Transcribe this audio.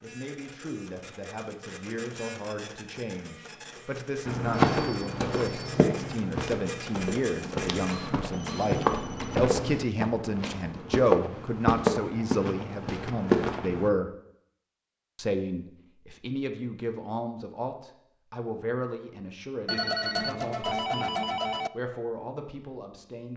It may be true that the habits of years are hard to change, but this is not true of the first 16 or 17 years of a young person's life, else Kitty Hamilton and Joe could not so easily have become what they were, saying, "If any of you give alms of aught, I will verily and assuredly cut off his hand." Wherefore all the people abstained